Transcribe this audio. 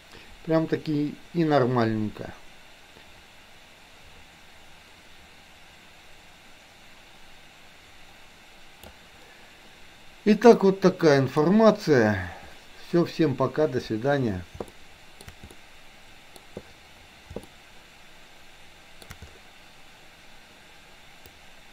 Прям таки и нормальненько. Итак, вот такая информация. Все, всем пока, до свидания.